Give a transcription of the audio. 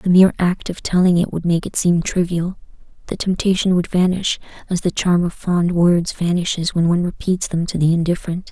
The mere act of telling it would make it seem trivial. The temptation would vanish, as the charm of fond words vanishes when one repeats them to the indifferent.